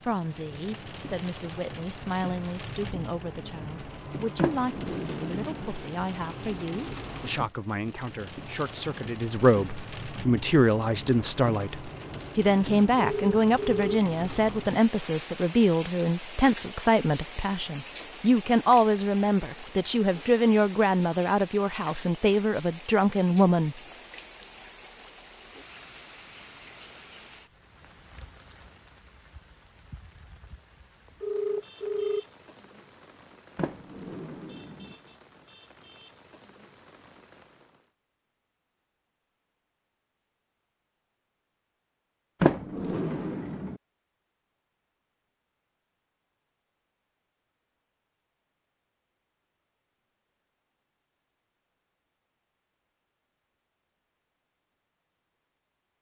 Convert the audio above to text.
"Phronsie," said Mrs. Whitley, smilingly stooping over the child, "would you like to see the little pussy I have for you?" The shock of my encounter short-circuited his robe, who materialized in the starlight. He then came back, and going up to Virginia, said with an emphasis that revealed her intense excitement of passion, "You can always remember that you have driven your grandmother out of your house in favor of a drunken woman."